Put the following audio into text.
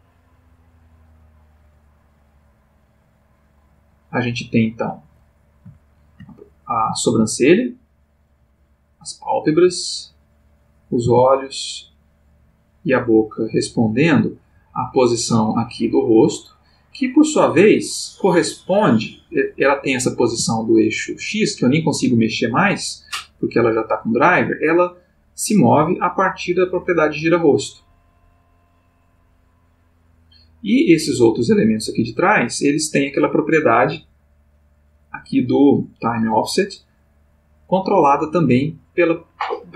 A gente tem, então, a sobrancelha, as pálpebras, os olhos e a boca respondendo à posição aqui do rosto, que, por sua vez, corresponde, ela tem essa posição do eixo X, que eu nem consigo mexer mais, porque ela já está com driver, ela se move a partir da propriedade gira-rosto. E esses outros elementos aqui de trás, eles têm aquela propriedade aqui do time offset, controlada também pela